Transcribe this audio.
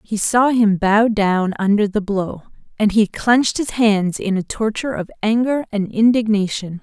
He saw him bow down under the blow, and he clenched his hands in a torture of anger and indignation.